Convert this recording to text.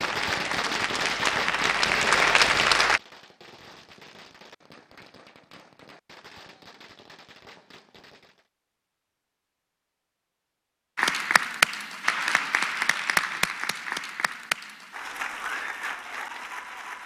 (no speech)